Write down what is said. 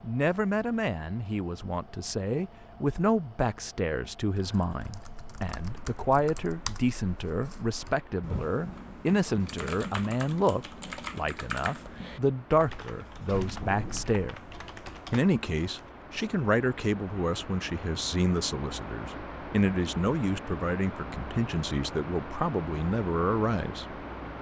Never met a man, he was wont to say, with no backstairs to his mind; and the quieter, decenter, respectabler, innocenter a man looked, like enough, the darker those backstairs. In any case, she can write or cable to us when she has seen the solicitors, and it is no use providing for contingencies that will probably never arise.